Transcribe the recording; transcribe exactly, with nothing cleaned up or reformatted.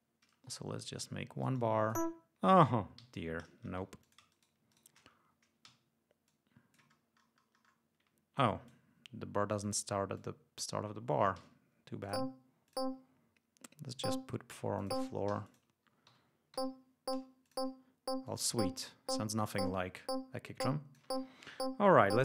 So let's just make one bar. Oh dear, nope. Oh, the bar doesn't start at the start of the bar. Too bad. Let's just put four on the floor. Oh, sweet. Sounds nothing like a kick drum. All right, let's